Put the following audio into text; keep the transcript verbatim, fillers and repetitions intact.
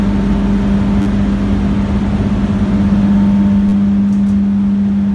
(no speech)